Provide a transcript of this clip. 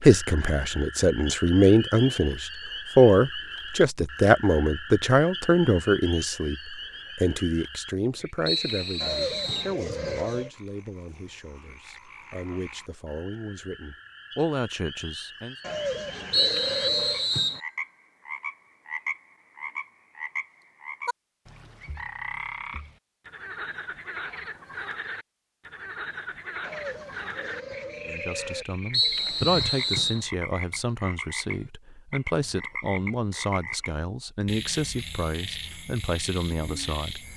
His compassionate sentence remained unfinished, for, just at that moment, the child turned over in his sleep, and to the extreme surprise of everybody, there was a large label on his shoulders, on which the following was written: All our churches and... injustice on them, that I take the censure I have sometimes received, and place it on one side the scales, and the excessive praise, and place it on the other side,